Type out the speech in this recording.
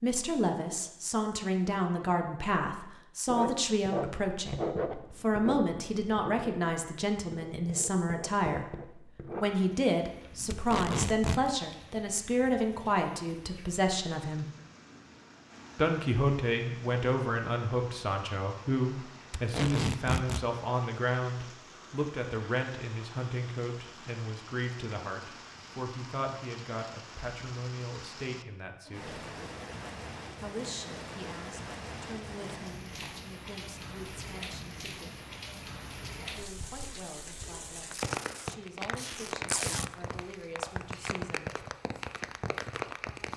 Mr. Levis, sauntering down the garden path, saw the trio approaching. For a moment he did not recognize the gentleman in his summer attire. When he did, surprise, then pleasure, then a spirit of inquietude took possession of him. Don Quixote went over and unhooked Sancho, who, as soon as he found himself on the ground, looked at the rent in his hunting coat and was grieved to the heart, for he thought he had got a patrimonial estate in that suit. "How is she?" he asked, turning with him and catching a glimpse of Ruth's vanishing figure. "Doing quite well," replied Levis. "She is always fishing for a delirious winter season."